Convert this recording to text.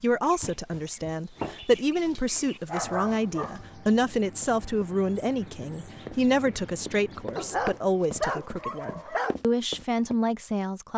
You are also to understand that even in pursuit of this wrong idea, enough in itself to have ruined any king, he never took a straight course, but always took a crooked one. Bluish, phantom-like sails